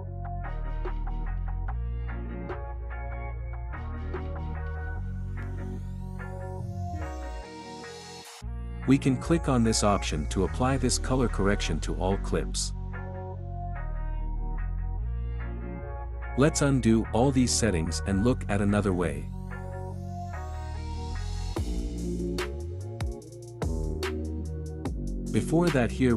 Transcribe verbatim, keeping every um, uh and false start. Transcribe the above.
We can click on this option to apply this color correction to all clips. Let's undo all these settings and look at another way. Before that, here